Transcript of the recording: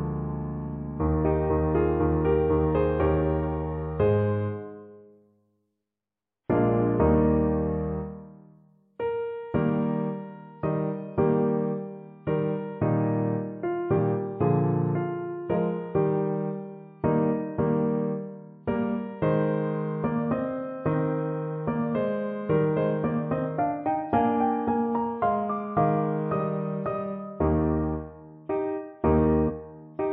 (no speech)